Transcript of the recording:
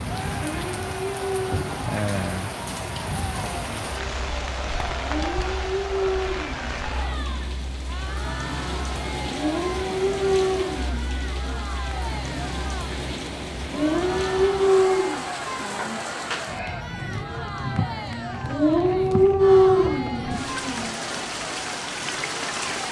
(no speech)